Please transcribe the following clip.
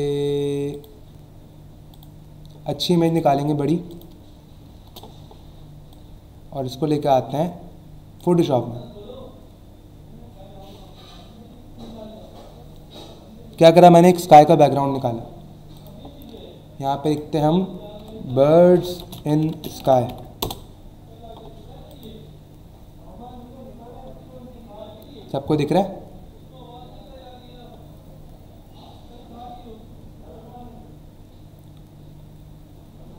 अच्छी इमेज निकालेंगे बड़ी, और इसको लेकर आते हैं फोटोशॉप में। क्या करा मैंने, एक स्काई का बैकग्राउंड निकाला। यहाँ पे लिखते हैं हम बर्ड्स इन स्काई। सबको दिख रहा है?